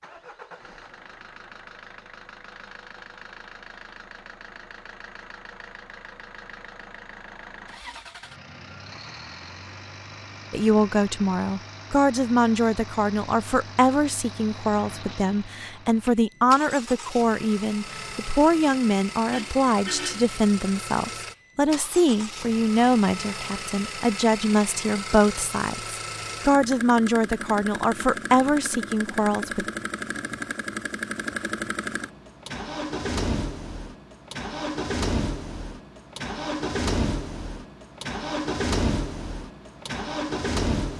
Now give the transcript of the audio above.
You will go tomorrow. Guards of Monjor the Cardinal are forever seeking quarrels with them, and for the honor of the corps even, the poor young men are obliged to defend themselves. Let us see, for you know, my dear captain, a judge must hear both sides. Guards of Monjor the Cardinal are forever seeking quarrels with them.